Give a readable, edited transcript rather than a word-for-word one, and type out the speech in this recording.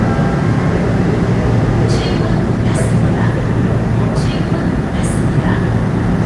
(no speech)